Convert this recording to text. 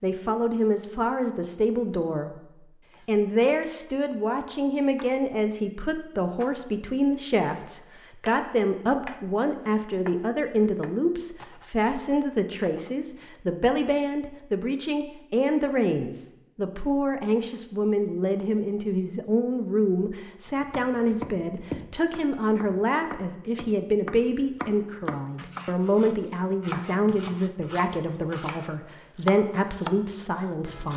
They followed him as far as the stable door, and there stood watching him again as he put the horse between the shafts, got them up one after the other into the loops, fastened the traces, the belly band, the breeching, and the reins. The poor anxious woman led him into his own room, sat down on his bed, took him on her lap as if he had been a baby, and cried. For a moment the alley resounded with the racket of the revolver, then absolute silence followed.